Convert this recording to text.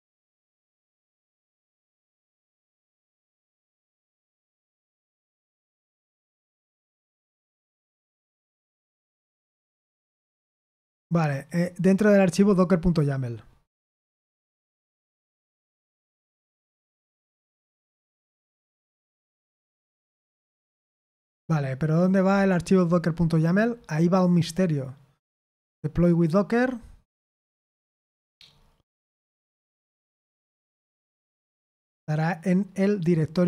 Vale, dentro del archivo docker.yaml. Vale, pero ¿dónde va el archivo docker.yaml? Ahí va un misterio. Deploy with Docker. Estará en el directorio